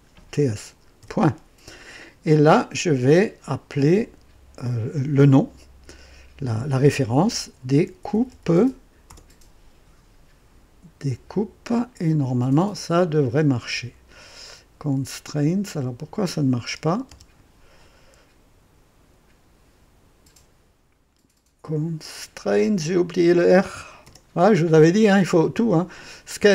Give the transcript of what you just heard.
TS. Point. Et là, je vais appeler le nom, la référence des coupes, et normalement, ça devrait marcher. Constraints, alors pourquoi ça ne marche pas? Constraints, j'ai oublié le R. Ah, je vous avais dit, hein, il faut tout. Hein.